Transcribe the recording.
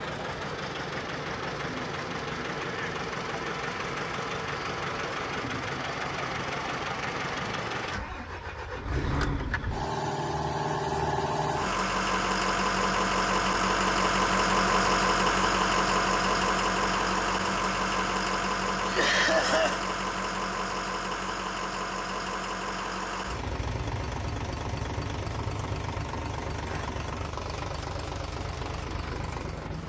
(no speech)